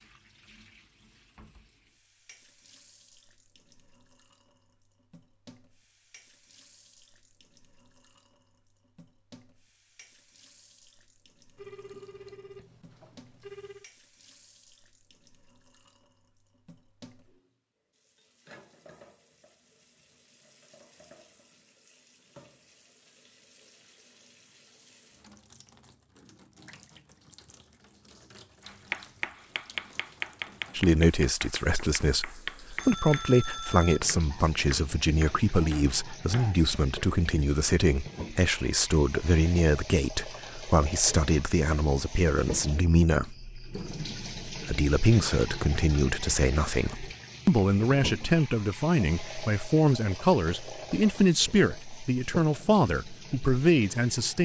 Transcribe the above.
Noticed its restlessness and promptly flung it some bunches of Virginia creeper leaves as an inducement to continue the sitting. Eshley stood very near the gate while he studied the animal's appearance and demeanour. Adela Pingsford continued to say nothing. In the rash attempt of defining, by forms and colours, the infinite spirit, the eternal Father, who pervades and sustains